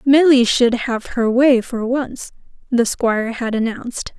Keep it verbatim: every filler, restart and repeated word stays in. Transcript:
Milly should have her way for once, the squire had announced.